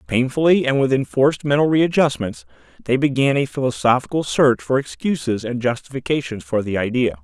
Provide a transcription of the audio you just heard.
Painfully and with enforced mental readjustments, they began a philosophical search for excuses and justifications for the idea.